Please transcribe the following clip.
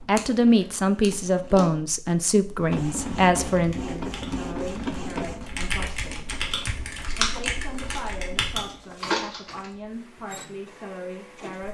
Add to the meat some pieces of bones and soup grains, as for instance celery, carrot, and parsley. And place on the fire in the saucepan a dash of onion, parsley, celery, carrot,